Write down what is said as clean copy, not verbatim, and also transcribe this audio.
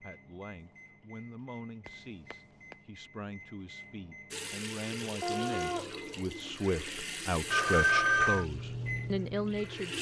At length, when the moaning ceased, he sprang to his feet and ran like a nymph with swift, outstretched toes. An ill-natured